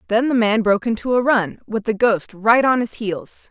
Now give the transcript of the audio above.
Then the man broke into a run, with the ghost right on his heels.